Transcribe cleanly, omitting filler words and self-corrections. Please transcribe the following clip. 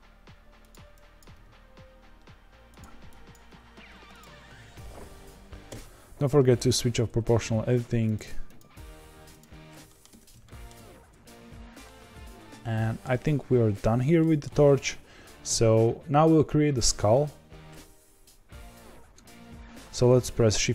Don't forget to switch off proportional editing. And I think we are done here with the torch. So now we'll create the skull. So let's press Shift